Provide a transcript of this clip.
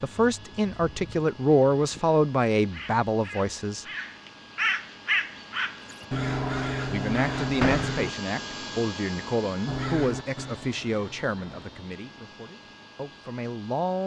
The first inarticulate roar was followed by a babble of voices. We've enacted the Emancipation Act, Olvir Nicolon, who was ex officio chairman of the committee, reported from a long